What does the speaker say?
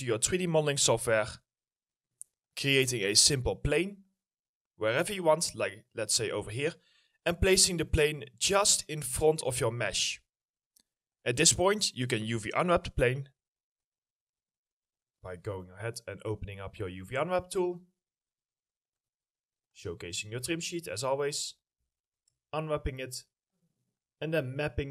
to your 3D modeling software, creating a simple plane wherever you want, like let's say over here, and placing the plane just in front of your mesh. At this point, you can UV unwrap the plane by going ahead and opening up your UV unwrap tool, showcasing your trim sheet as always, unwrapping it, and then mapping